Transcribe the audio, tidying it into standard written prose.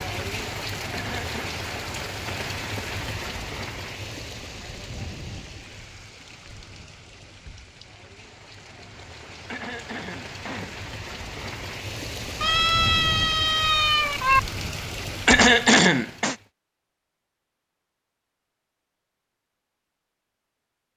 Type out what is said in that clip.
(no speech)